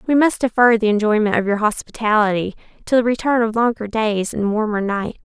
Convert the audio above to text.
We must defer the enjoyment of your hospitality till the return of longer days and warmer nights.